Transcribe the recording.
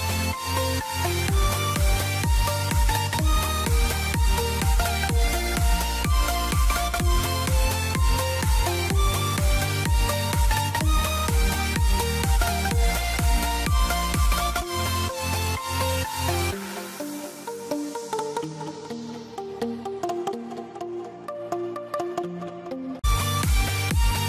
(no speech)